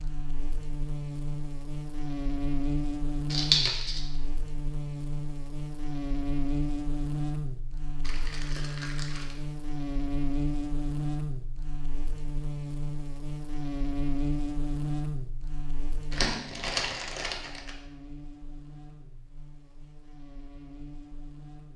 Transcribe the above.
(no speech)